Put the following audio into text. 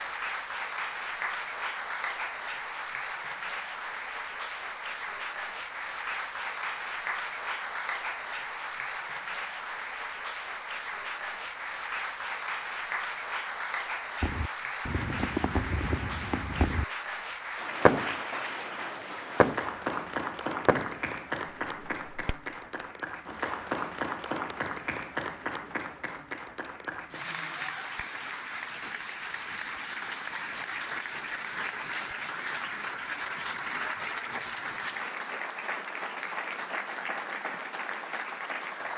(no speech)